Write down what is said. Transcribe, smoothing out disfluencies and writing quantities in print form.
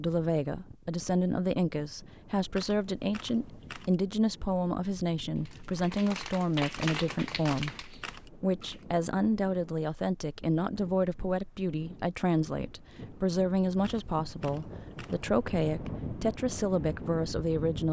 de la Vega, a descendant of the Incas, has preserved an ancient indigenous poem of his nation presenting the storm myth in a different form, which, as undoubtedly authentic and not devoid of poetic beauty, I translate, preserving as much as possible the trochaic, tetrasyllabic verse of the original